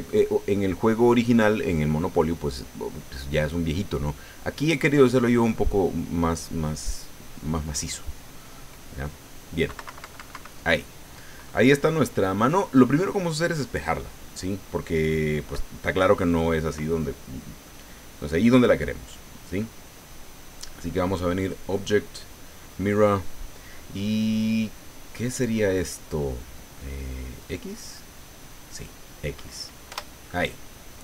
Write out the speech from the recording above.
en el juego original, en el Monopolio, pues ya es un viejito, ¿no? Aquí he querido hacerlo yo un poco más macizo, ¿ya? Bien, ahí está nuestra mano. Lo primero que vamos a hacer es espejarla, ¿sí? Porque pues está claro que no es así pues ahí donde la queremos, ¿sí? Así que vamos a venir Object, Mirror, y ¿qué sería esto? ¿X? Sí, X. Ahí.